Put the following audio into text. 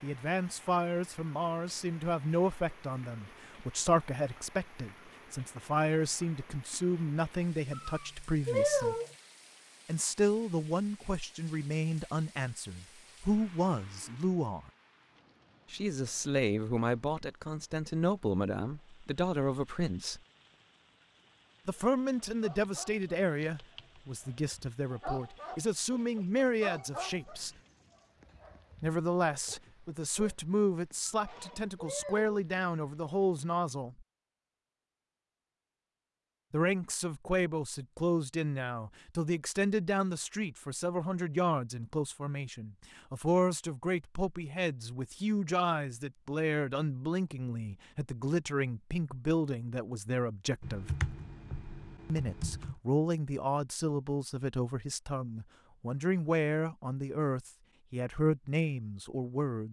The advanced fires from Mars seemed to have no effect on them, which Sarka had expected, since the fires seemed to consume nothing they had touched previously. And still, the one question remained unanswered. Who was Luon? She is a slave whom I bought at Constantinople, madame, the daughter of a prince. The ferment in the devastated area, was the gist of their report, is assuming myriads of shapes. Nevertheless, with a swift move, it slapped a tentacle squarely down over the hole's nozzle. The ranks of Quabos had closed in now, till they extended down the street for several hundred yards in close formation, a forest of great pulpy heads with huge eyes that glared unblinkingly at the glittering pink building that was their objective. Minutes, rolling the odd syllables of it over his tongue, wondering where, on the earth, he had heard names or words.